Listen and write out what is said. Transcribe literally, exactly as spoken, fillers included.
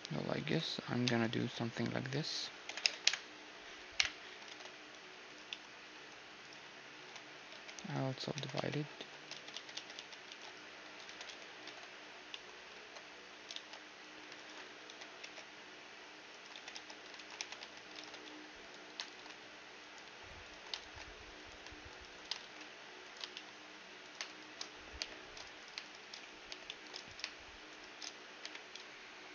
Well, I guess I'm gonna do something like this. I'll subdivide it.